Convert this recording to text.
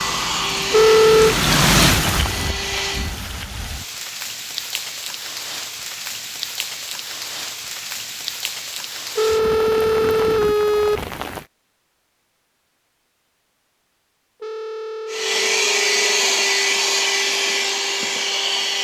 (no speech)